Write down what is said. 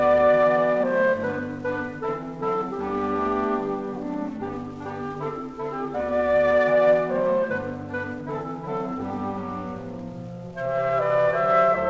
(no speech)